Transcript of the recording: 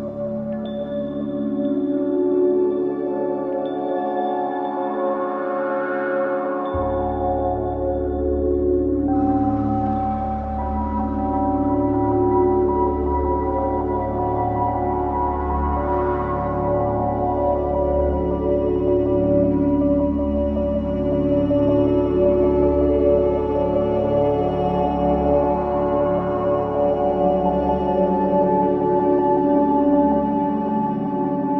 (no speech)